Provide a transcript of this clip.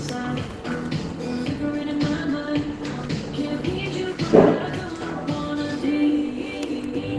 (no speech)